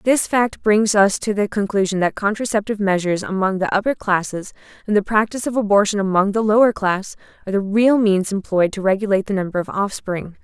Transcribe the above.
This fact brings us to the conclusion that contraceptive measures among the upper classes and the practice of abortion among the lower class are the real means employed to regulate the number of offspring.